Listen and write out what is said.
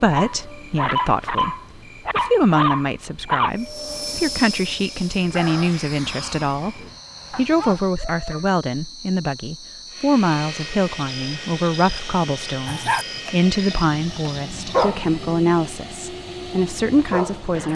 But, he added thoughtfully, a few among them might subscribe, if your country sheet contains any news of interest at all. He drove over with Arthur Weldon, in the buggy, 4 miles of hill climbing over rough cobblestones, into the pine forest. Do chemical analysis, and if certain kinds of poison